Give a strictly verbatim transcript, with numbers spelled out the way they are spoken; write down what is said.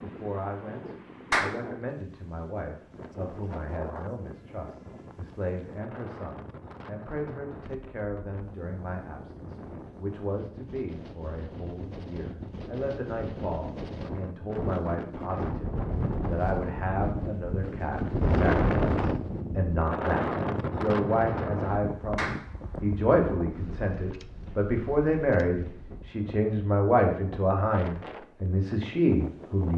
Before I went, I recommended to my wife, of whom I had no mistrust, the slave and her son, and prayed her to take care of them during my absence, which was to be for a whole year. I let the night fall, and told my wife positively that I would have another cat that once, and not that. Your wife, as I promised, he joyfully consented, but before they married, she changed my wife into a hind, and this is she whom